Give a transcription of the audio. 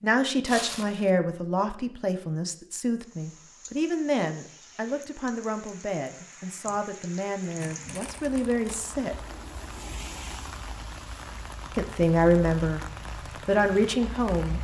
Now she touched my hair with a lofty playfulness that soothed me. But even then, I looked upon the rumpled bed and saw that the man there was really very sick. The second thing I remember, that on reaching home,